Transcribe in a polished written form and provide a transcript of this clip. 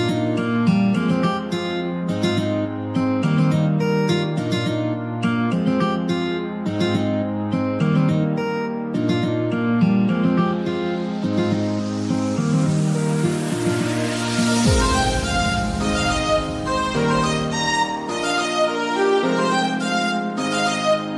(no speech)